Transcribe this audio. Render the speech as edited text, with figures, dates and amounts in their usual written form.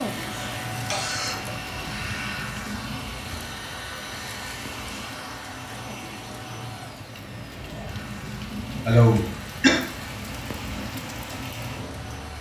Hello.